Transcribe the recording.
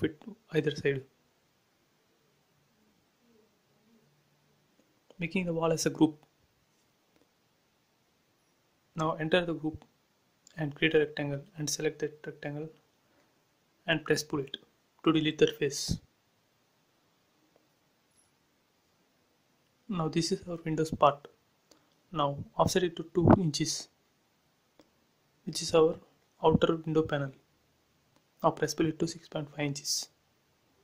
పెట్టు either side, making the wall as a group. Now enter the group and create a rectangle and select that rectangle and press pull it to delete that face. Now this is our windows part. Now offset it to 2 inches, which is our outer window panel. Now press pull it to 6.5 inches.